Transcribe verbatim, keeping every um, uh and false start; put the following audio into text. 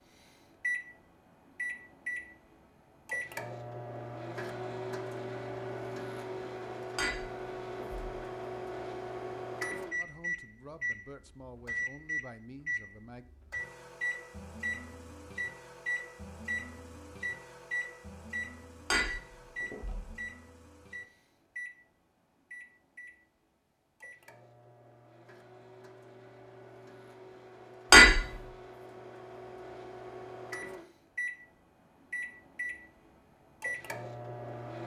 Rob and Bert Small with Only by Means of the Mag.